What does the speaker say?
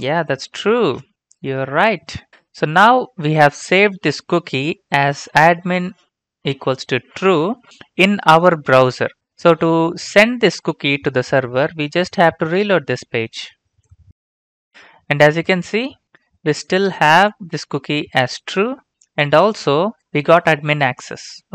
Yeah, that's true. You're right. So now we have saved this cookie as admin equals to true in our browser. So to send this cookie to the server, we just have to reload this page. And as you can see, we still have this cookie as true, and also we got admin access.